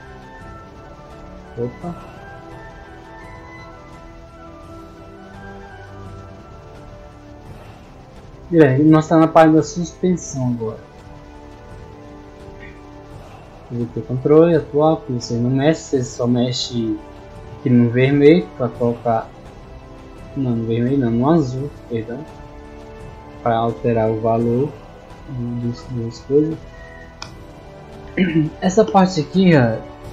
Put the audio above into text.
Opa. E aí, nós estamos na parte da suspensão agora. VT controle atual, que você não mexe, você só mexe aqui no vermelho para colocar. Não, no vermelho não, no azul, perdão. Para alterar o valor das coisas. Essa parte aqui, ó,